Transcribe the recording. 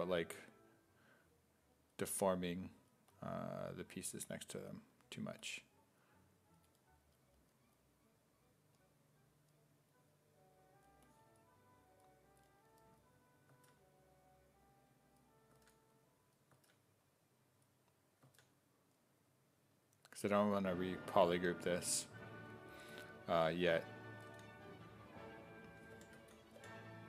like deforming the pieces next to them too much. Because I don't want to re-polygroup this yet.